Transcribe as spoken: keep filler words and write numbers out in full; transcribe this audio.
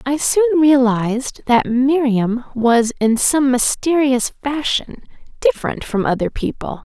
I soon realized that Miriam was in some mysterious fashion different from other people.